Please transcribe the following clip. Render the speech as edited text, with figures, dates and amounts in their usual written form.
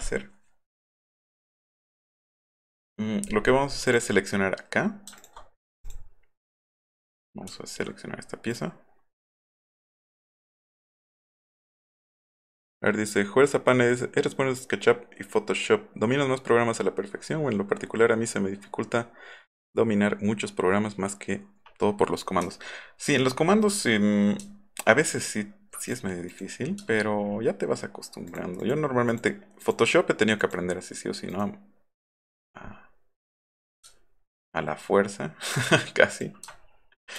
hacer. Lo que vamos a hacer es seleccionar acá. Vamos a seleccionar esta pieza. A ver, dice, Joel Zapane dice, eres bueno en SketchUp y Photoshop. ¿Dominas más programas a la perfección? O en lo particular a mí se me dificulta dominar muchos programas más que todo por los comandos. Sí, en los comandos a veces sí es medio difícil, pero ya te vas acostumbrando. Yo normalmente Photoshop he tenido que aprender así sí o sí, ¿no? A la fuerza, casi.